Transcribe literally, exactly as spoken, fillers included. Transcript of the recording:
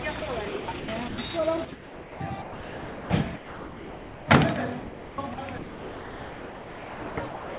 (no speech)